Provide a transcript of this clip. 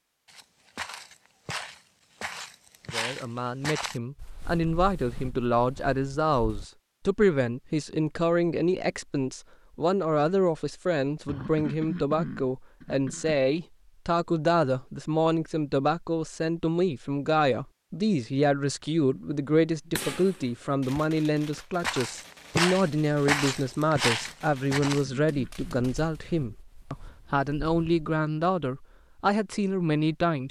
There a man met him and invited him to lodge at his house. To prevent his incurring any expense, one or other of his friends would bring him tobacco and say, "Thakur Dada, this morning some tobacco was sent to me from Gaya." These he had rescued with the greatest difficulty from the money-lender's clutches. In ordinary business matters, everyone was ready to consult him. Had an only granddaughter. I had seen her many times.